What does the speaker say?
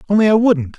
only I wouldn't.